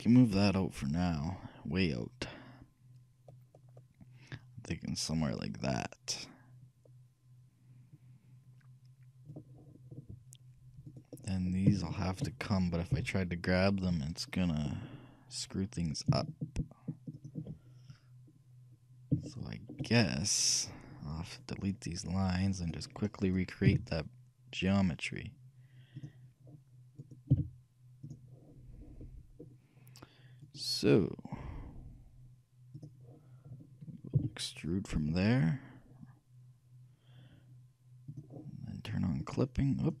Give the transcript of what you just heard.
Can move that out for now. Way out. I'm thinking somewhere like that. And these will have to come, but if I tried to grab them, it's gonna screw things up. So I guess I'll have to delete these lines and just quickly recreate that geometry. So we'll extrude from there, and then turn on clipping. Oop.